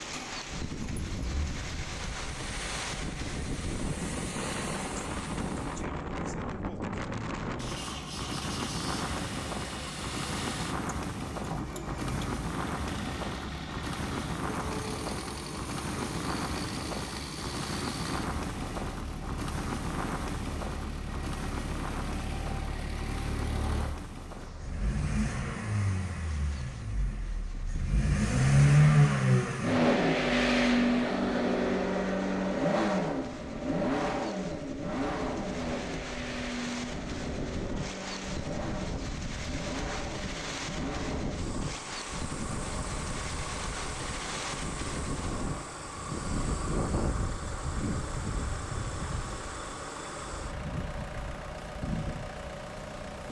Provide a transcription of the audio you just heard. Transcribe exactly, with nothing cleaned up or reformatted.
(no speech)